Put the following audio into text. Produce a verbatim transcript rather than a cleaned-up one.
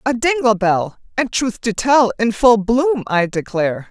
A dingle bell, and truth to tell, in full bloom, I declare.